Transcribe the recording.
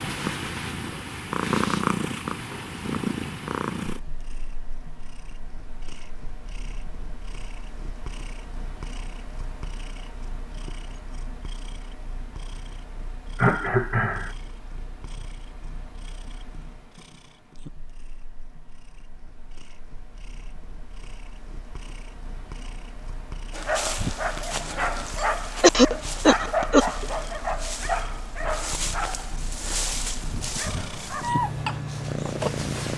(no speech)